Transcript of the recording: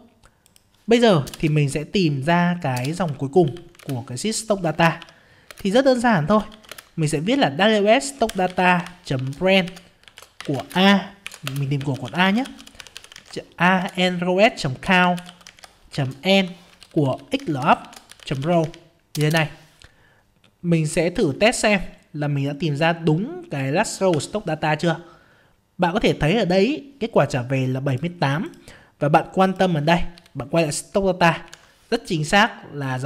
Bây giờ thì mình sẽ tìm ra cái dòng cuối cùng của cái sheet stock data. Thì rất đơn giản thôi. Mình sẽ viết là WS stock data.brand của A. Mình tìm của A nhé. anros.count.n của xlup.row như thế này. Mình sẽ thử test xem là mình đã tìm ra đúng cái last row stock data chưa. Bạn có thể thấy ở đây kết quả trả về là 78. Và bạn quan tâm ở đây, bạn quay lại stock data, rất chính xác là